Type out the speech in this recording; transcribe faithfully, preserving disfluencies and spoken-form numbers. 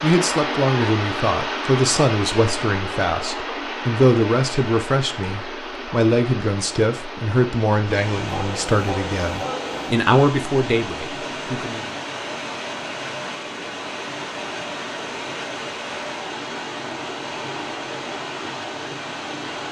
We had slept longer than we thought, for the sun was westering fast, and though the rest had refreshed me, my leg had grown stiff and hurt the more in dangling when we started again. An hour before daybreak,